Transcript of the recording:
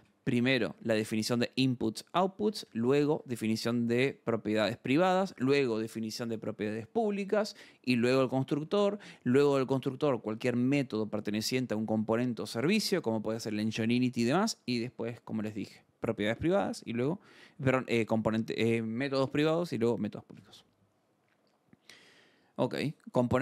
primero la definición de inputs, outputs, luego definición de propiedades privadas, luego definición de propiedades públicas y luego el constructor. Luego del constructor cualquier método perteneciente a un componente o servicio, como puede ser el engineinity y demás, y después, como les dije, propiedades privadas y luego métodos privados y luego métodos públicos. Ok,